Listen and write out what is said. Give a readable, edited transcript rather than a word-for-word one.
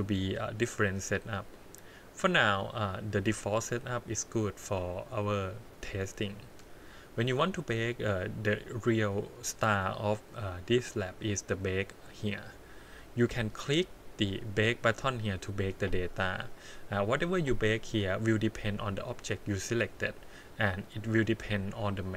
be a different setup. For now, the default setup is good for our testing. When you want to bake, the real star of this lab is the bake here. You can click the bake button here to bake the data. Whatever you bake here will depend on the object you selected, and it will depend on the